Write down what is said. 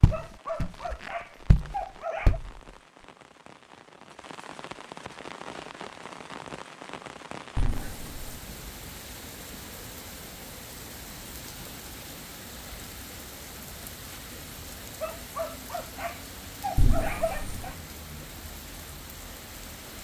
(no speech)